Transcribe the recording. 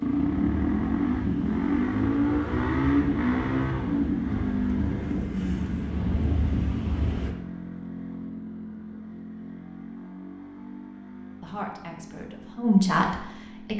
Heart expert of Home Chat